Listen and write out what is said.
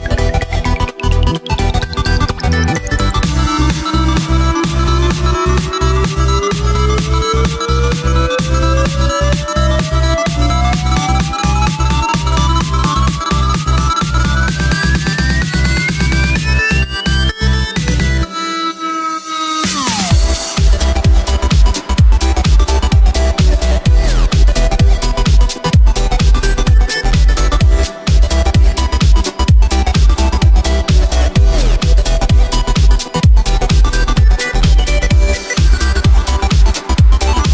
(no speech)